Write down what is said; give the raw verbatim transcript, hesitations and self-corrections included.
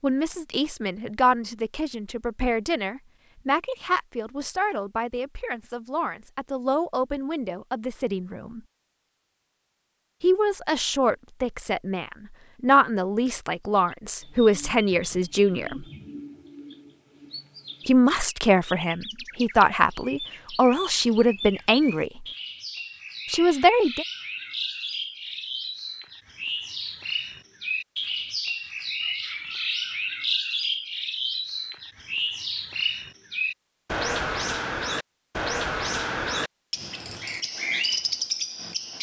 When Missus Eastman had gone into the kitchen to prepare dinner, Maggie Hatfield was startled by the appearance of Lawrence at the low open window of the sitting room. He was a short, thick-set man, not in the least like Lawrence, who was ten years his junior. He must care for him, he thought happily, or else she would have been angry. She was very di-